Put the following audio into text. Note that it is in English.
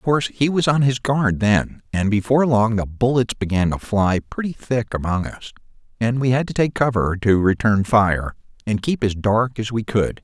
Of course, he was on his guard then, and before long the bullets began to fly pretty thick among us, and we had to take cover to return fire and keep as dark as we could.